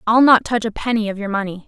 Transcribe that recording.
I'll not touch a penny of your money.